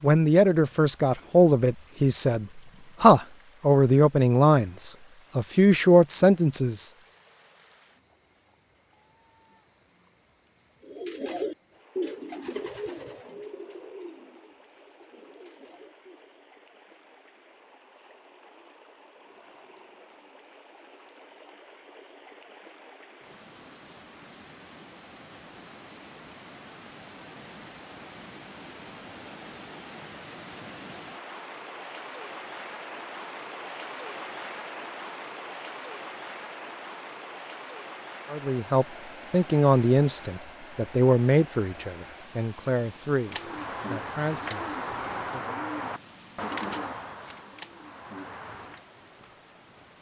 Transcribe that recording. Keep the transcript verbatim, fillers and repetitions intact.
When the editor first got hold of it, he said, "Huh," over the opening lines. A few short sentences. Hardly help thinking on the instant that they were made for each other, and Clara three, that Francis...